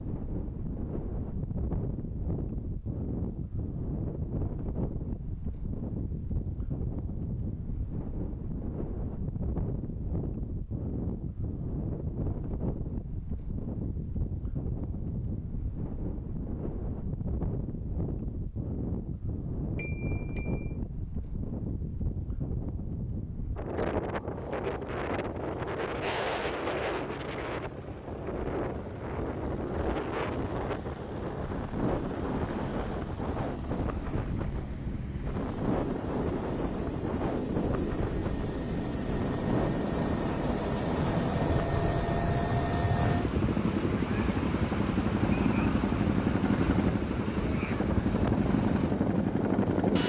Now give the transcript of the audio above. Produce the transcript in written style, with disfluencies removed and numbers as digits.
(no speech)